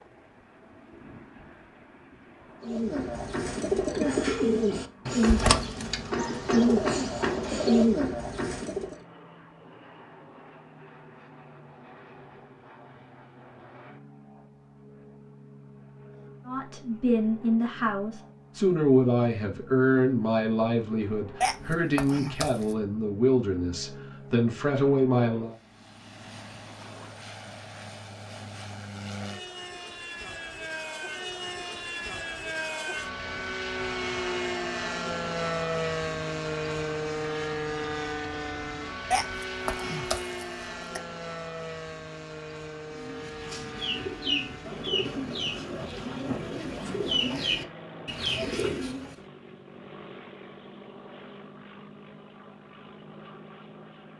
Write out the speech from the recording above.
Not been in the house. Sooner would I have earned my livelihood herding cattle in the wilderness than fret away my life.